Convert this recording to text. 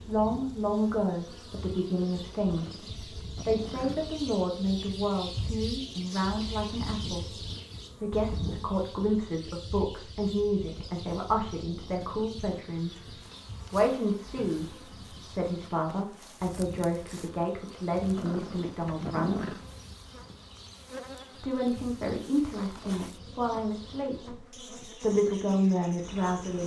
Long, long ago, at the beginning of things, they say that the Lord made the world smooth and round like an apple. The guests caught glimpses of books and music as they were ushered into their cool bedrooms. "Wait and see," said his father, as they drove through the gate which led into Mr. McDonald's run. "Do anything very interesting while I'm asleep," the little girl murmured drowsily.